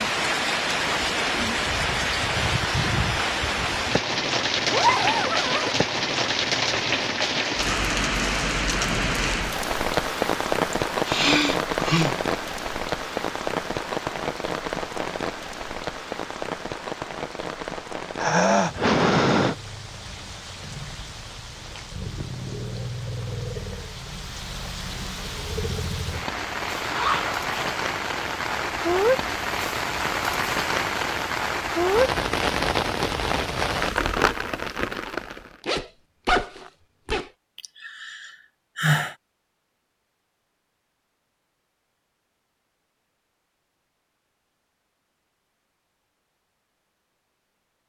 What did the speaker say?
(no speech)